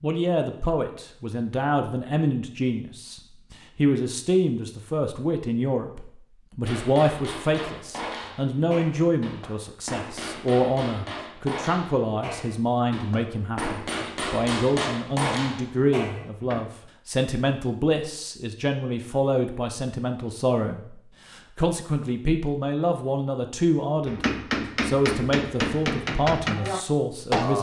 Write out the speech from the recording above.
Molière the poet was endowed with an eminent genius. He was esteemed as the first wit in Europe, but his wife was faithless, and no enjoyment or success or honour could tranquillise his mind and make him happy by indulging an undue degree of love. Sentimental bliss is generally followed by sentimental sorrow. Consequently, people may love one another too ardently, so as to make the thought of parting a source of misery.